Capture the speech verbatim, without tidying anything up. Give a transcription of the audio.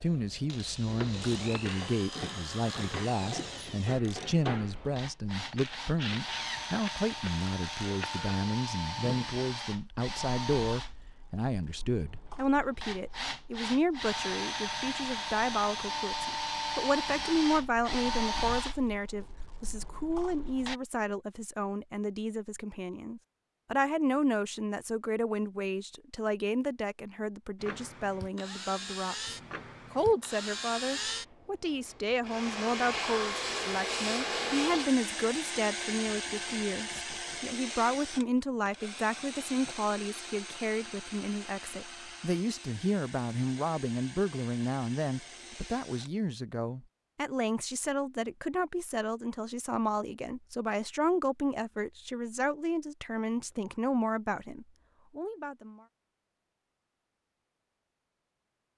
soon as he was snoring a good regular gait that was likely to last, and had his chin on his breast and looked permanent, Hal Clayton nodded towards the diamonds and then towards the outside door, and I understood. I will not repeat it. It was mere butchery with features of diabolical cruelty. But what affected me more violently than the horrors of the narrative was his cool and easy recital of his own and the deeds of his companions. But I had no notion that so great a wind raged till I gained the deck and heard the prodigious bellowing of above the rocks. "Cold," said her father. "What do ye stay-at-homes know about cold, Lakshmi?" He had been as good as dead for nearly fifty years, yet he brought with him into life exactly the same qualities he had carried with him in his exit. They used to hear about him robbing and burglaring now and then, but that was years ago. At length she settled that it could not be settled until she saw Molly again, so by a strong gulping effort she resolutely determined to think no more about him, only about the mar-